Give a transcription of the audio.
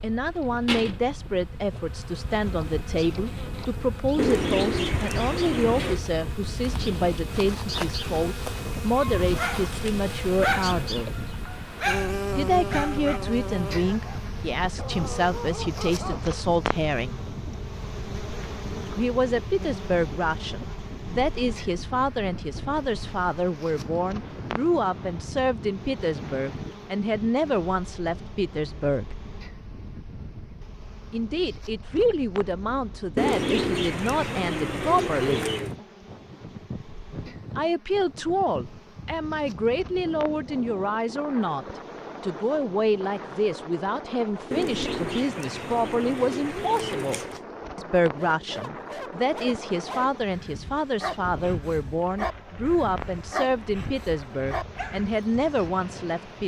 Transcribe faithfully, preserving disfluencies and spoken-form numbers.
Another one made desperate efforts to stand on the table, to propose a toast, and only the officer, who seized him by the tail of his coat, moderated his premature ardor. "Did I come here to eat and drink?" he asked himself as he tasted the salt herring. He was a Petersburg Russian. That is, his father and his father's father were born, grew up and served in Petersburg, and had never once left Petersburg. Indeed, it really would amount to that if he did not end it properly. I appeal to all. Am I greatly lowered in your eyes or not? To go away like this without having finished the business properly was impossible. Petersburg Russian. That is, his father and his father's father were born, grew up and served in Petersburg, and had never once left Petersburg.